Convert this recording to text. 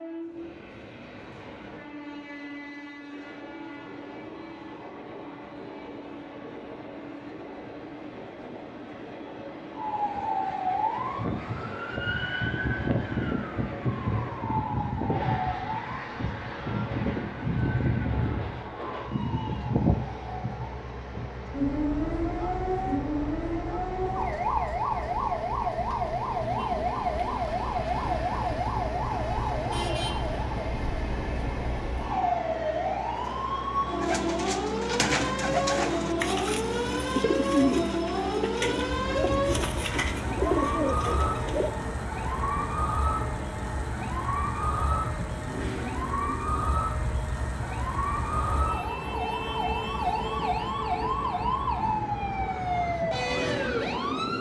(no speech)